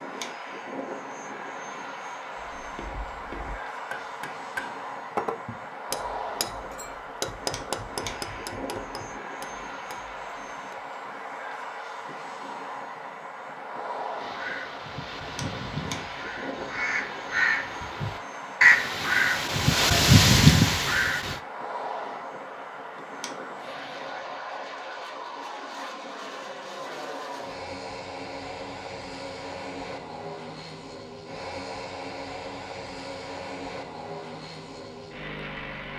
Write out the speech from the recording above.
(no speech)